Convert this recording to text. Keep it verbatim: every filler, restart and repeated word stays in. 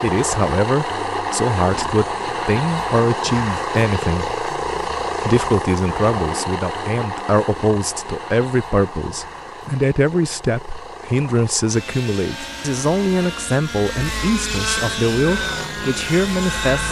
It is, however, so hard to attain or achieve anything. Difficulties and troubles without end are opposed to every purpose, and at every step, hindrances accumulate. This is only an example, an instance of the will which here manifests